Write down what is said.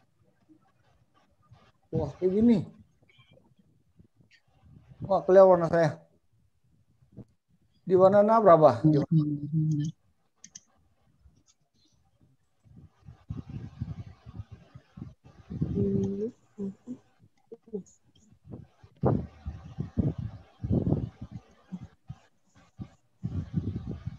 Wah, kayak gini. Wah, kelihatan warna saya. Di warna berapa?